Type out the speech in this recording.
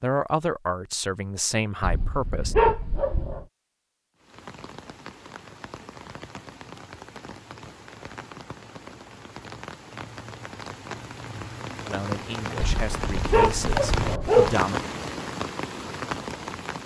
there are other arts serving the same high purpose. Known in English has 3 cases: the dominant,